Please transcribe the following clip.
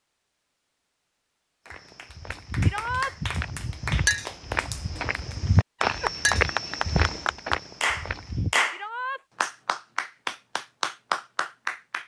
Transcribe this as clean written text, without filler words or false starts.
(no speech)